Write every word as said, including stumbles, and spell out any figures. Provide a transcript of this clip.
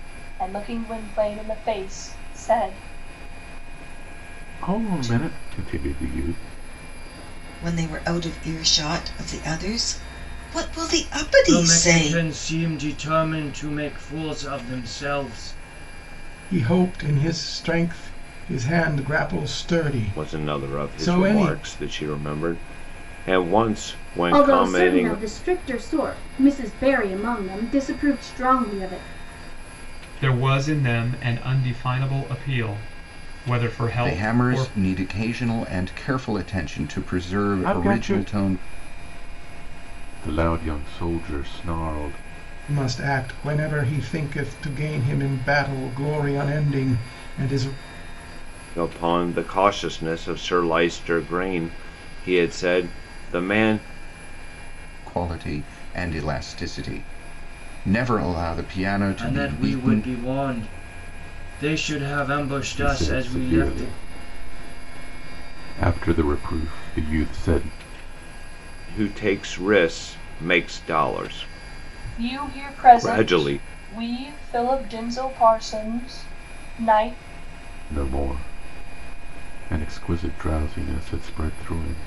and looking Gwynplaine in the face, said, "Hold on a minute," continued the youth. When they were out of earshot of the others, "What will the Uppities say?" The Mexicans seem determined to make fools of themselves. He hoped in his strength his hand grapples sturdy, was another of his so remarks any... that she remembered. And once, when Although commenting... Although certain of the stricter sort, Missus Barry among them, disapproved strongly of it. There was in them an undefinable appeal, whether for help The Hammers or... need occasional and careful attention to preserve I've original tone. The loud young soldier snarled, "Must act whenever he thinketh to gain him in battle glory unending, and his..." Upon the cautiousness of Sir Leicester Grane, he had said, "The man..." Quality and elasticity. Never allow the piano to and be that we beaten. Would be warned. They should have ambushed he us as we severely. left it. After the reproof, the youth said, "Who takes risks makes dollars." You here present, gradually, we, Philip Dinsel Parsons, knight. No more. An exquisite drowsiness had spread through him.